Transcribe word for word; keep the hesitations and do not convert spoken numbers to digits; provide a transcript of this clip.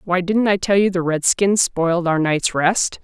Why didn't I tell you the Redskins spoiled our night's rest?